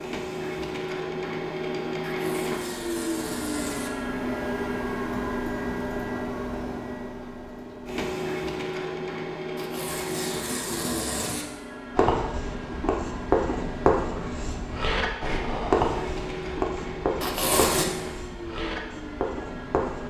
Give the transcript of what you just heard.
(no speech)